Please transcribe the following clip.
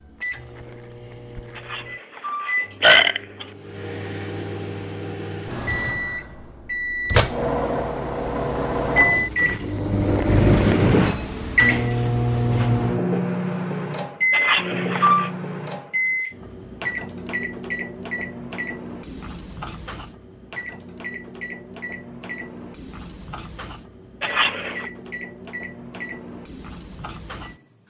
(no speech)